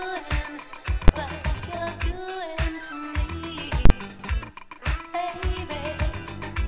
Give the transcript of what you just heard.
(no speech)